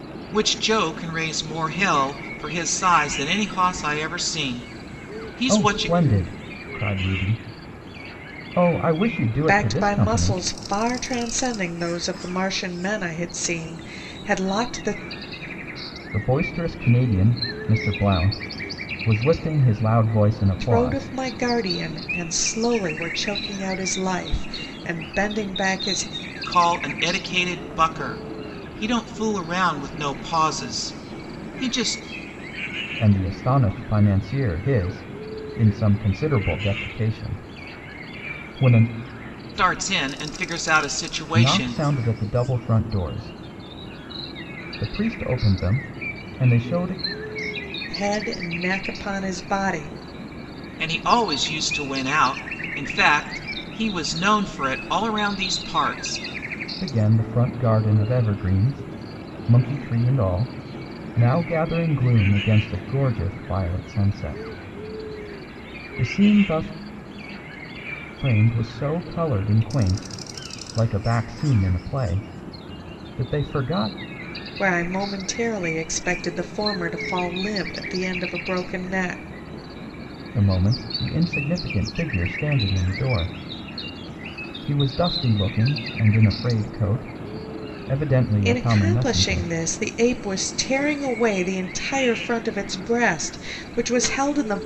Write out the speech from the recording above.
which Joe can raise more hell for his size than any hoss I ever seen. He's what you... Splendid, cried Ruby. Oh, I wish you'd do it for this company. Backed by muscles far transcending those of the Martian men I had seen, had locked the boisterous Canadian, Mr. Blount, was lifting his loud voice in applause. Throat of my guardian, and slowly were choking out his life, and bending back his... Call an educated bucker. He don't fool around with no pauses. He just... And the astonished financier his, in some considerable deprecation. When a... starts in and figures out a situation... knock sounded at the double front doors. The priest opened them, and they showed head and neck upon his body. And he always used to win out. In fact, he was known for it all around these parts. Again the front garden of evergreens, monkey tree and all, now gathering gloom against a gorgeous violet sunset. The scene thus framed was so colored and quaint, like a back scene in a play, that they forgot where I momentarily expected the former to fall limp at the end of a broken neck. A moment, the insignificant figure standing in the door. He was dusty-looking and in a frayed coat, evidently a common messenger. In accomplishing this, the ape was tearing away the entire front of its breast, which was held in the